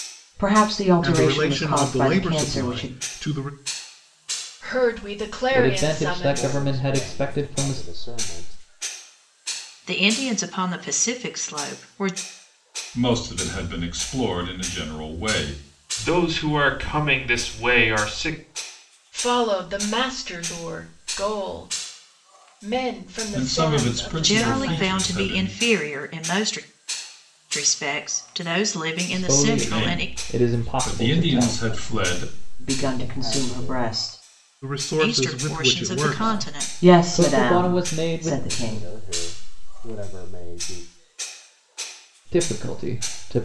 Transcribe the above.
Perhaps the alteration was caused by the cancer which had... Heard we the clarion summons. What advantage that government had expected from this discernment? The Indians upon the Pacific slope were... Most of it had been explored in a general way. Those who are coming this way are sick. Followed the master lure, gold. Men from the and some of its generally found to be inferior in most respects to those living in the central and... It is impossible. But the Indians had fled. Begun to consume her breast. The resources eastern with portions which it of works. The continent. Yes, so madame, the bottom was made said the king. Whatever it may be. Difficulty to